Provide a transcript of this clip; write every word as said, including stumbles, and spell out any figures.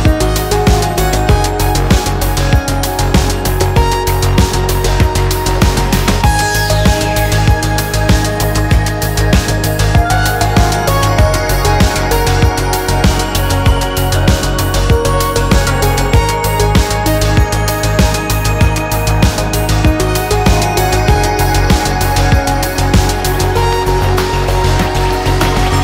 (no speech)